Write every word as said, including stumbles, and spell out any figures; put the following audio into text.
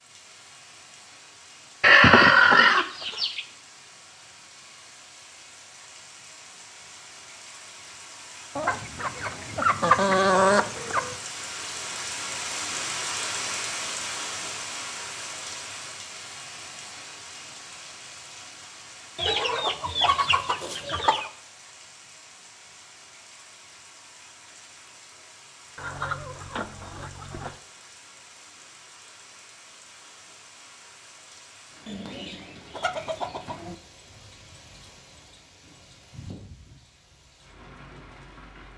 (no speech)